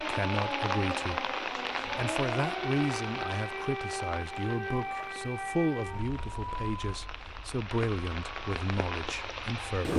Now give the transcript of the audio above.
cannot agree to. And for that reason I have criticized your book, so full of beautiful pages, so brilliant with knowledge and fervor.